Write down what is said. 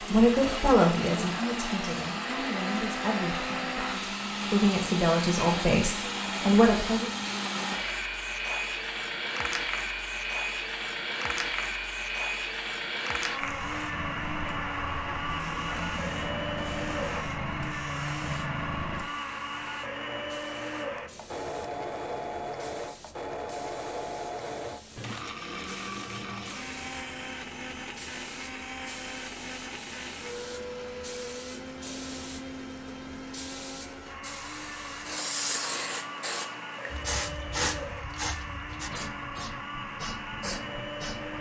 What a good fellow he is, and how attentive, and how he remembers everything," he thought, looking at Savélich's old face. "And what a pleasant..."